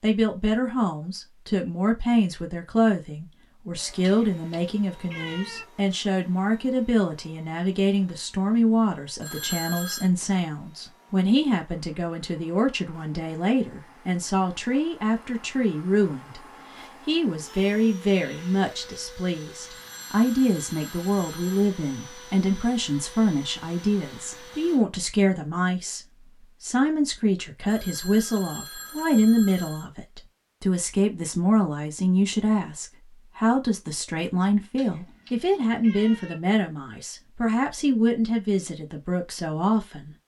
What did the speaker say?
They built better homes, took more pains with their clothing, were skilled in the making of canoes, and showed marked ability in navigating the stormy waters of the channels and sounds. When he happened to go into the orchard one day later and saw tree after tree ruined, he was very, very much displeased. Ideas make the world we live in, and impressions furnish ideas. Do you want to scare the mice? Simon Screecher cut his whistle off right in the middle of it. To escape this moralizing, you should ask, how does the straight line feel? If it hadn't been for the meadow mice, perhaps he wouldn't have visited the brook so often.